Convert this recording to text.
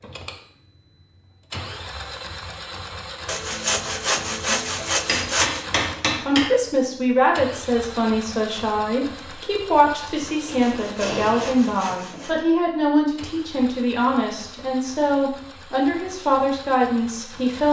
On Christmas we rabbits, says Bunny so shy, keep watch to see Santa go galloping by. But he had no one to teach him to be honest, and so, under his father's guidance, he fell